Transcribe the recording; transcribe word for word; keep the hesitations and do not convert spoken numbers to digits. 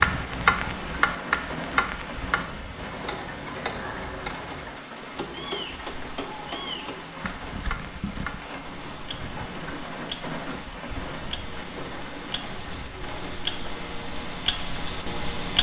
(no speech)